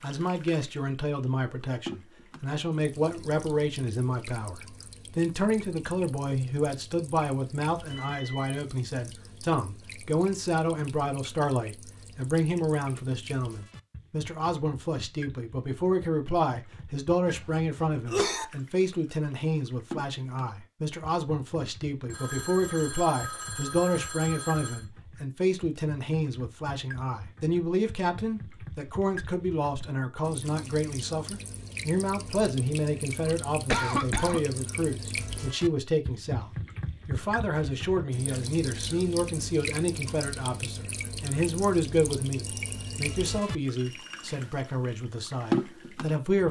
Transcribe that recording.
As my guest, you're entitled to my protection, and I shall make what reparation is in my power." Then turning to the colored boy, who had stood by with mouth and eyes wide open, he said, "Tom, go and saddle and bridle Starlight, and bring him around for this gentleman." Mr. Osborne flushed deeply, but before he could reply, his daughter sprang in front of him and faced Lieutenant Haines with flashing eye. Mr. Osborne flushed deeply, but before he could reply, his daughter sprang in front of him and faced Lieutenant Haines with flashing eye. "Then you believe, Captain, that Corinth could be lost and our cause not greatly suffer?" Near Mount Pleasant he met a Confederate officer with a party of recruits, which he was taking south. "Your father has assured me he has neither seen nor concealed any Confederate officer, and his word is good with me." "Make yourself easy," said Breckinridge with a sigh, "that if we are